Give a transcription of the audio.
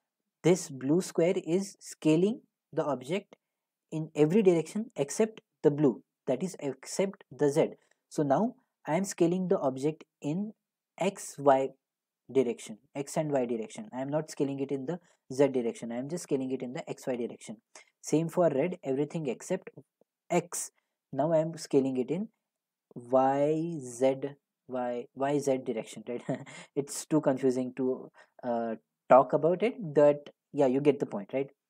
this blue square is scaling the object in every direction except the blue, that is except the z. So now I am scaling the object in x, y direction, x and y direction. I am not scaling it in the z direction, I am just scaling it in the xy direction. Same for red, everything except x. Now I am scaling it in YZ direction, right? It's too confusing to talk about it, but yeah, you get the point, right?